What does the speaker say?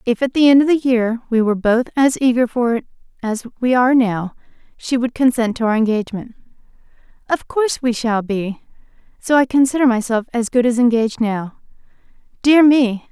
If at the end of the year we were both as eager for it as we are now, she would consent to our engagement. Of course we shall be, so I consider myself as good as engaged now. Dear me,